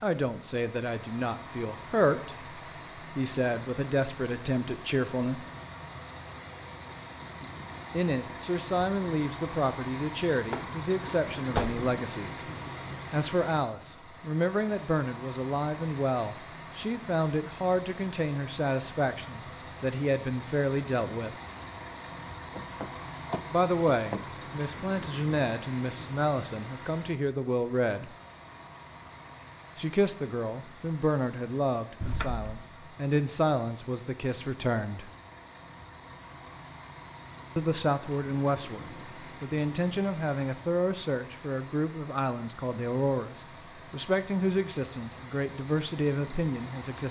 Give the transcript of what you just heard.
"I don't say that I do not feel hurt," he said, with a desperate attempt at cheerfulness. In it Sir Simon leaves the property to charity with the exception of any legacies. As for Alice, remembering that Bernard was alive and well, she found it hard to contain her satisfaction that he had been fairly dealt with. "By the way, Miss Plantagenet and Miss Malleson have come to hear the will read." She kissed the girl whom Bernard had loved in silence, and in silence was the kiss returned. To the southward and westward, with the intention of having a thorough search for a group of islands called the Auroras, respecting whose existence a great diversity of opinion has existed